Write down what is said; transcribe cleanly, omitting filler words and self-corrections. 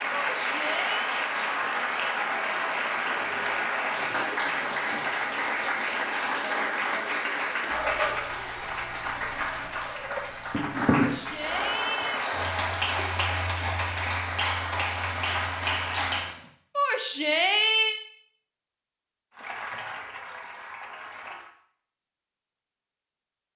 (no speech)